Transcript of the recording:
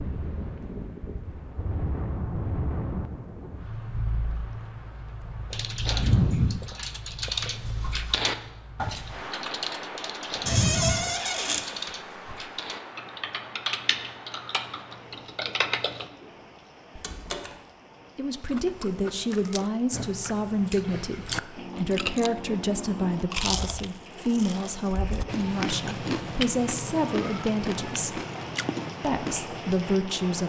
It was predicted that she would rise to sovereign dignity, and her character justified the prophecy. Females, however, in Russia possess several advantages. Sex, the virtues of